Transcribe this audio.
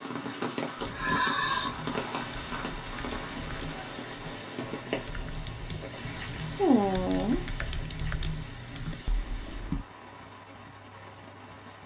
Aww.